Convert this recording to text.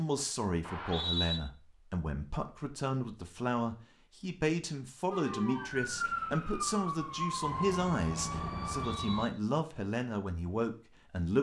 was sorry for poor Helena, and when Puck returned with the flower, he bade him follow Demetrius and put some of the juice on his eyes, so that he might love Helena when he woke and look